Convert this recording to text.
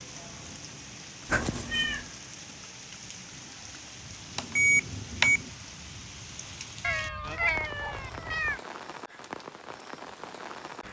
(no speech)